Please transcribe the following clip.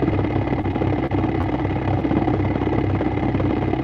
(no speech)